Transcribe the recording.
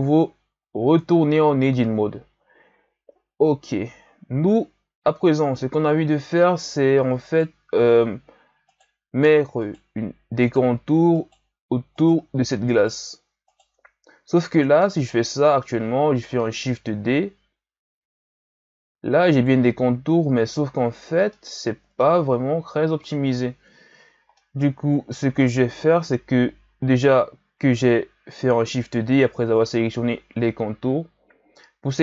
nouveau retourner en edit mode. Ok, nous à présent ce qu'on a envie de faire, c'est en fait mettre des contours autour de cette glace. Sauf que là, si je fais ça actuellement, je fais un Shift D. Là, j'ai bien des contours, mais sauf qu'en fait, c'est pas vraiment très optimisé. Du coup, ce que je vais faire, c'est que déjà que j'ai fait un Shift D après avoir sélectionné les contours.